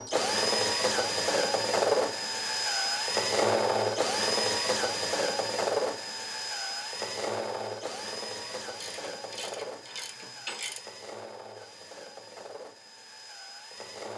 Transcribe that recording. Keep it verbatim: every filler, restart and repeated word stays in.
(no speech)